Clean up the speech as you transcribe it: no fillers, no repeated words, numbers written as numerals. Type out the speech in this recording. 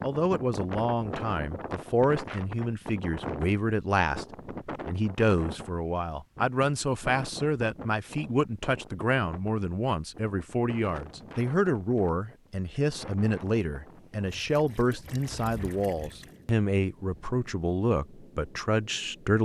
Although it was a long time, the forest and human figures wavered at last, and he dozed for a while. I'd run so fast, sir, that my feet wouldn't touch the ground more than once every 40 yards. They heard a roar and hiss a minute later, and a shell burst inside the walls. A reproachable look, but trudged sturdily